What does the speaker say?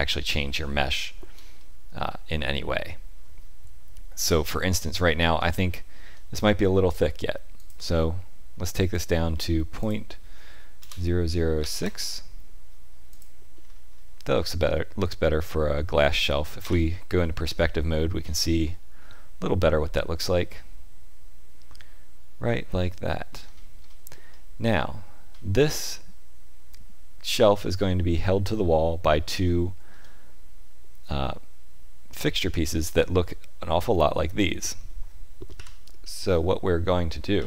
actually change your mesh in any way. So for instance, right now I think this might be a little thick yet. So let's take this down to 0.006. That looks better for a glass shelf. If we go into perspective mode, we can see a little better what that looks like. Right like that. Now, this shelf is going to be held to the wall by two fixture pieces that look an awful lot like these. So what we're going to do